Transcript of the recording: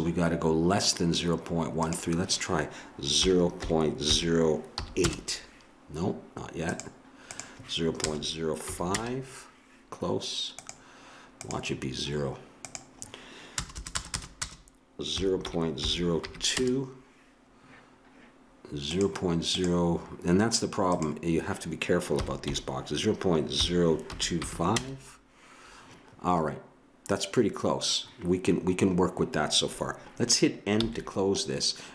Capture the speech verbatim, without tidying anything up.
We got to go less than zero point one three. Let's try zero point zero eight. Nope, not yet. zero point zero five. Close. Watch it be zero. zero point zero two. zero point zero, and that's the problem. You have to be careful about these boxes. zero point zero two five. All right, that's pretty close. We can we can work with that so far. Let's hit N to close this.